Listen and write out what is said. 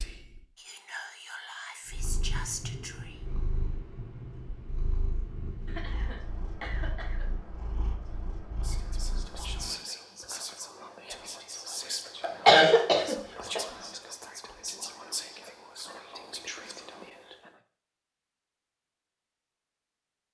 You know your life is just a dream.